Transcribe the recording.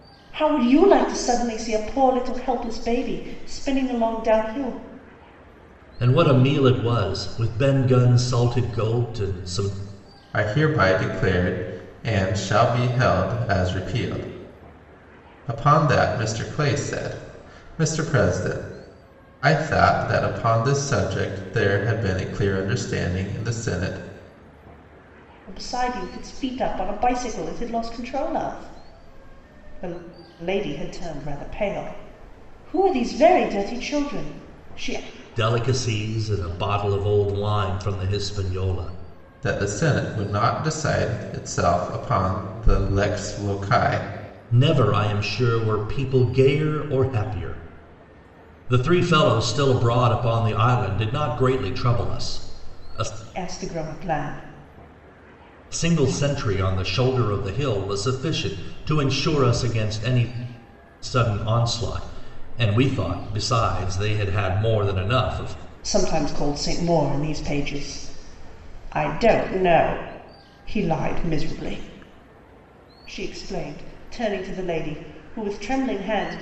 How would you like to suddenly see a poor little helpless baby spinning along downhill? And what a meal it was, with Ben Gunn's salted goat and some... are hereby declared, and shall be held as repealed. Upon that Mr. Clay said, Mr. President, I thought that upon this subject there had been a clear understanding in the Senate. And beside you, with its feet up on a bicycle it had lost control of. The lady had turned rather pale. Who are these very dirty children? She... Delicacies and a bottle of old wine from the Hispaniola. That the Senate would not decide itself upon the lex loci. Never, I am sure, were people gayer or happier. The three fellows still abroad upon the island did not greatly trouble us. As to grow a plan. A single sentry on the shoulder of the hill was sufficient to ensure us against any sudden onslaught, and we thought, besides, they had had more than enough of... Sometimes called St. Maur in these pages. I don't know. He lied miserably, she explained, turning to the lady, who with trembling hands